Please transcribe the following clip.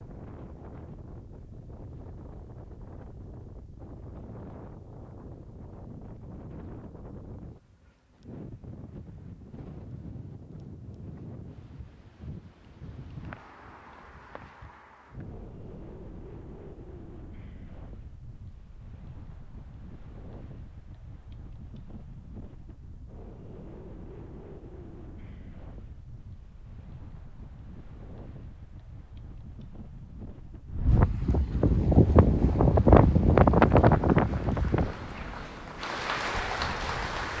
(no speech)